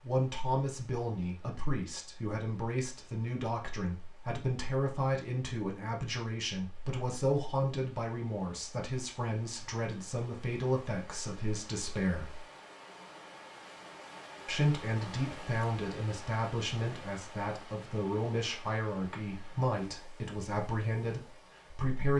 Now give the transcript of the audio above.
One Thomas Bilney, a priest who had embraced the new doctrine, had been terrified into an abjuration, but was so haunted by remorse that his friends dreaded some fatal effects of his despair. Ancient and deep-founded an establishment as that of the Romish hierarchy might, it was apprehended, prepare